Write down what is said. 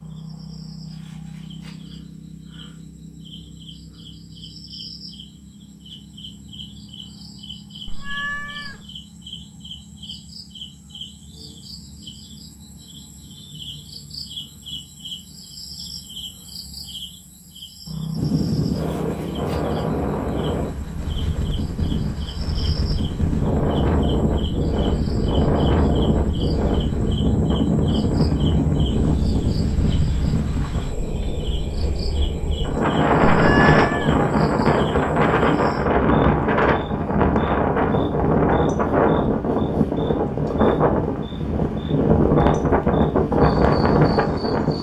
(no speech)